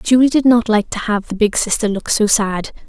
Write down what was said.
Julie did not like to have the big sister look so sad,